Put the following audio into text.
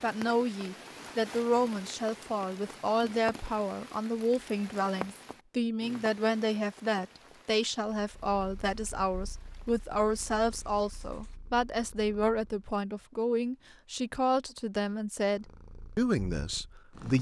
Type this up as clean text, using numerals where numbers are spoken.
But know ye that the Romans shall fall with all their power on the wolfing dwellings, deeming that when they have that, they shall have all that is ours, with ourselves also. But as they were at the point of going, she called to them and said, Doing this, the